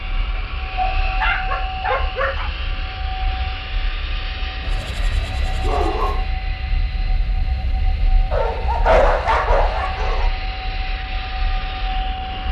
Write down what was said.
(no speech)